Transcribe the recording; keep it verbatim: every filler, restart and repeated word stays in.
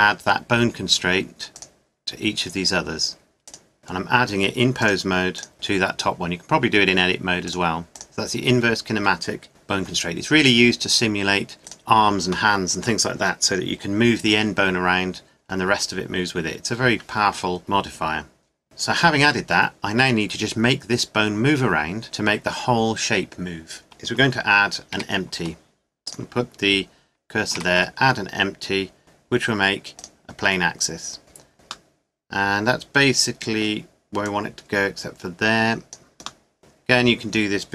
add that bone constraint to each of these others. And I'm adding it in pose mode to that top one. You can probably do it in edit mode as well. So that's the inverse kinematic bone constraint. It's really used to simulate arms and hands and things like that, so that you can move the end bone around and the rest of it moves with it. It's a very powerful modifier. So having added that, I now need to just make this bone move around to make the whole shape move. Is we're going to add an empty. So put the cursor there, add an empty, which will make a plane axis. And that's basically where we want it to go, except for there. Again, you can do this